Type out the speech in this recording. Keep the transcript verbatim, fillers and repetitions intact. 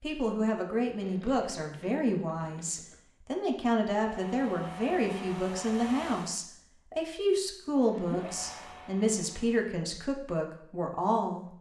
People who have a great many books are very wise. Then they counted up that there were very few books in the house. A few school books and Missus Peterkin's cookbook were all.